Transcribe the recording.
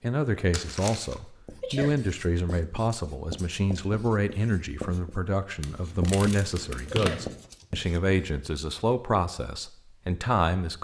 In other cases also, new industries are made possible as machines liberate energy from the production of the more necessary goods. Finishing of agents is a slow process, and time is